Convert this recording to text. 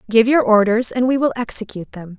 Give your orders and we will execute them.